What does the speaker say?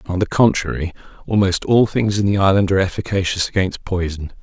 On the contrary, almost all things in the island are efficacious against poison.